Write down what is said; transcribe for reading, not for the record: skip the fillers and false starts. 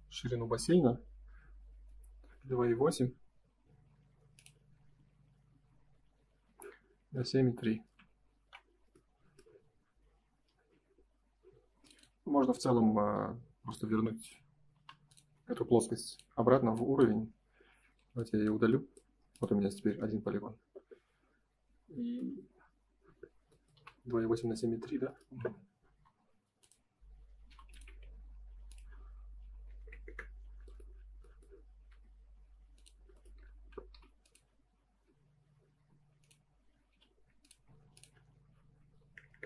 ширину бассейна 2,8 на 7,3. Можно в целом просто вернуть эту плоскость обратно в уровень. Давайте я ее удалю. Вот у меня теперь один полигон. И 2,8 на 7,3, да?